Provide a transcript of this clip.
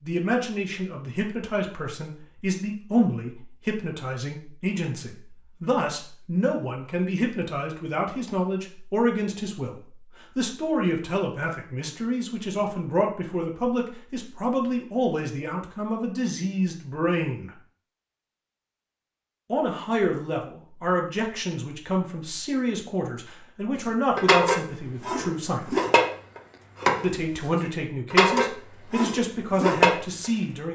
the imagination of the hypnotized person is the only hypnotizing agency. Thus, no one can be hypnotized without his knowledge or against his will. The story of telepathic mysteries which is often brought before the public is probably always the outcome of a diseased brain. On a higher level are objections which come from serious quarters and which are not without sympathy with true science. I hesitate to undertake new cases. It is just because I have to see during